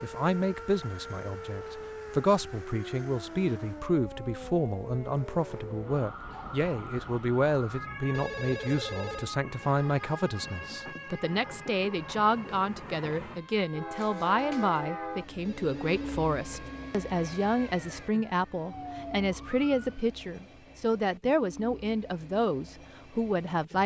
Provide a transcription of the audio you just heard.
If I make business my object, the gospel preaching will speedily prove to be formal and unprofitable work. Yea, it will be well if it be not made use of to sanctify my covetousness. But the next day they jogged on together again until by and by they came to a great forest. It was as young as a spring apple and as pretty as a picture, so that there was no end of those who would have liked